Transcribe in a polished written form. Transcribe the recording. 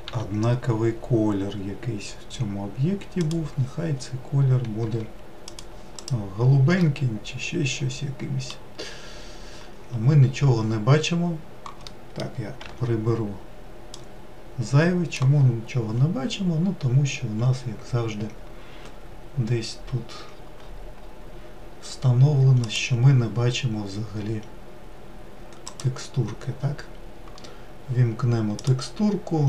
однаковий колір якийсь в цьому об'єкті був. Нехай цей колір буде голубеньким чи ще щось якимось. Ми нічого не бачимо. Так, я приберу зайве. Чому нічого не бачимо? Ну, тому що у нас, як завжди, десь тут встановлено, що ми не бачимо взагалі текстурки. Так? Вімкнемо текстурку.